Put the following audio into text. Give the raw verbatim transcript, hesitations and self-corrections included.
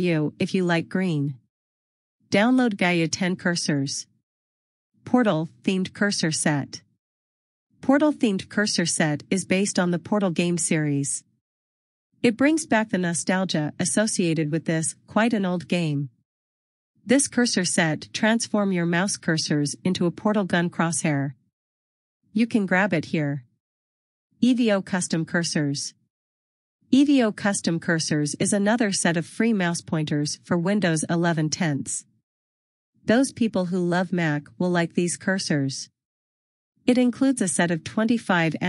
You, if you like green. Download Gaia ten Cursors. Portal Themed Cursor Set. Portal Themed Cursor Set is based on the Portal game series. It brings back the nostalgia associated with this, quite an old game. This cursor set transforms your mouse cursors into a portal gun crosshair. You can grab it here. E V O Custom Cursors. E V O Custom Cursors is another set of free mouse pointers for Windows eleven tenths. Those people who love Mac will like these cursors. It includes a set of twenty-five